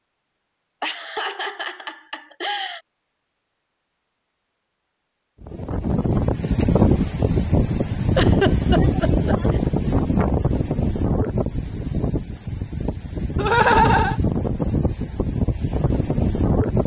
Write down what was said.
(no speech)